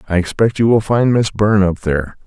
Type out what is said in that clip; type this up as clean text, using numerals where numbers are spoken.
I expect you will find Miss Byrne up there.